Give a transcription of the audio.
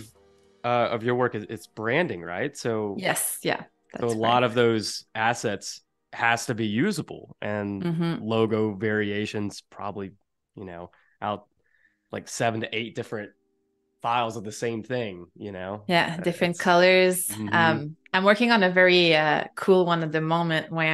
of your work is it's branding, right? So yes, yeah. So a lot of those assets has to be usable, and logo variations probably, you know, out like 7 to 8 different files of the same thing, you know? Yeah, different colors. I'm working on a very cool one at the moment where